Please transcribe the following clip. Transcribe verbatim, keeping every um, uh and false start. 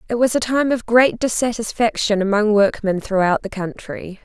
It was a time of great dissatisfaction among workmen throughout the country.